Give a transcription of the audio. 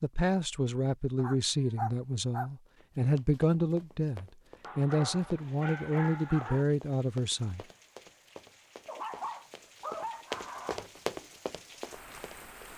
The past was rapidly receding, that was all, and had begun to look dead, and as if it wanted only to be buried out of her sight.